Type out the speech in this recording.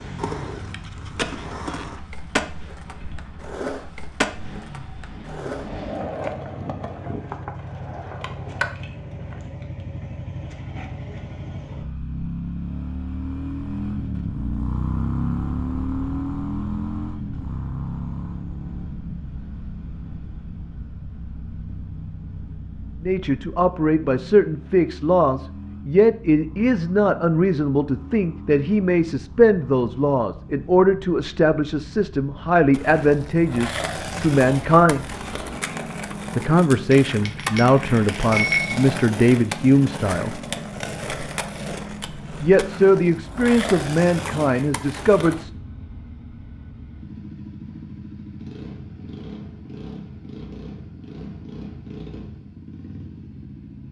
Nature to operate by certain fixed laws, yet it is not unreasonable to think that he may suspend those laws in order to establish a system highly advantageous to mankind. The conversation now turned upon Mr. David Hume's style. Yet, sir, the experience of mankind has discovered